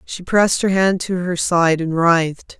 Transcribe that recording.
She pressed her hand to her side and writhed.